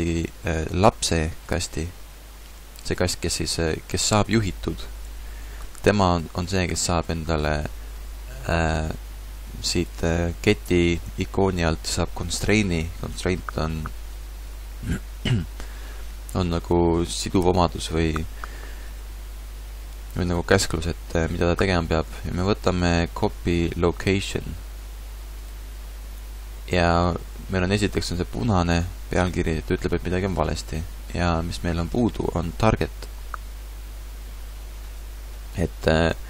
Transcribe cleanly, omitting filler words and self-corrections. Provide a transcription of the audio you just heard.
lapse kasti, see kast, kes saab juhitud, tema on see, kes saab endale siit keti ikooni alt saab constraint'i. Constraint on nagu siduv omadus või nagu käsklus, et mida ta tegema peab. Ja me võtame copy location ja meil on esiteks on see punane pealkiri, et ütleb, et midagi on valesti, ja mis meil on puudu, on target. Et